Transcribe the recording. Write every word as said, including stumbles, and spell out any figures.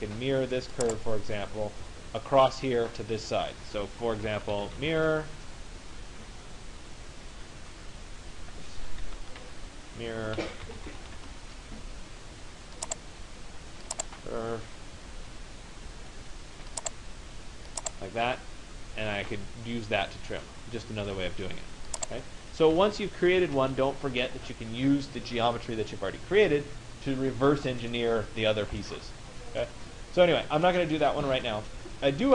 can mirror this curve, for example, across here to this side. So, for example, mirror, mirror, curve, like that, and I could use that to trim. Just another way of doing it. Okay? So once you've created one, don't forget that you can use the geometry that you've already created to reverse engineer the other pieces. Okay? So anyway, I'm not going to do that one right now. I do